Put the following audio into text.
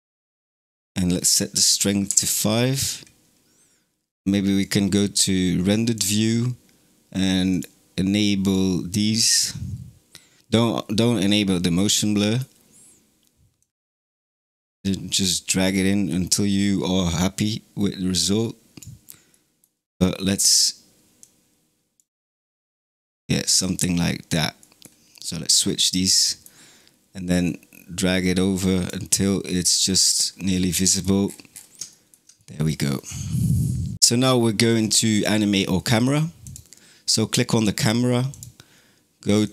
And let's set the strength to 5. Maybe we can go to rendered view and enable these. Don't enable the motion blur. Just drag it in until you are happy with the result. But let's get something like that. So let's switch these and then drag it over until it's just nearly visible. There we go. So now we're going to animate our camera. So click on the camera, go